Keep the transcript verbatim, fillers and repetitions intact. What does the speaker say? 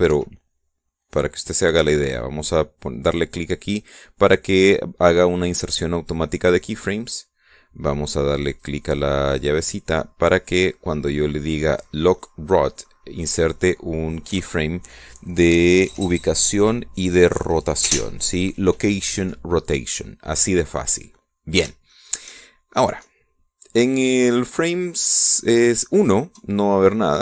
pero para que usted se haga la idea, vamos a darle clic aquí para que haga una inserción automática de keyframes. Vamos a darle clic a la llavecita para que cuando yo le diga lock rot, inserte un keyframe de ubicación y de rotación, ¿sí? Location, rotation, así de fácil. Bien, ahora, en el frames uno no va a haber nada.